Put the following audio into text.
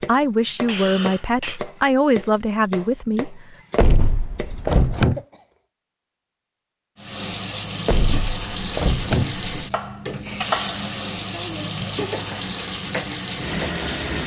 I wish you were my pet. I always love to have you with me.